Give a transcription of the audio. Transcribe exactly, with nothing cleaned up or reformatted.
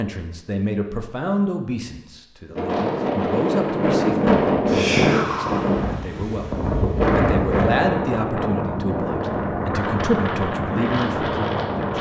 entrance, they made a profound obeisance to the ladies, who rose up to receive them, that they were welcome, and that they were glad of the opportunity to oblige them, and to contribute towards relieving them from conflict.